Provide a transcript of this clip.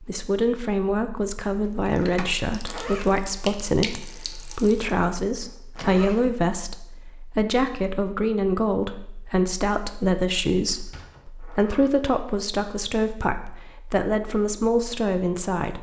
This wooden framework was covered by a red shirt with white spots in it, blue trousers, a yellow vest, a jacket of green and gold, and stout leather shoes. And through the top was stuck a stovepipe that led from a small stove inside.